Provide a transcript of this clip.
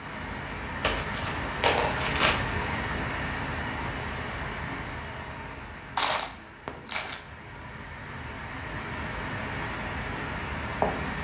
(no speech)